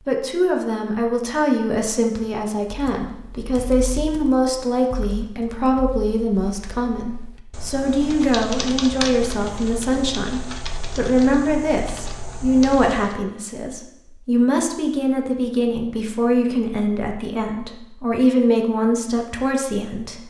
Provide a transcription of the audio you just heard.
But 2 of them I will tell you as simply as I can, because they seem the most likely and probably the most common. So do you go and enjoy yourself in the sunshine. But remember this, you know what happiness is. You must begin at the beginning before you can end at the end, or even make one step towards the end,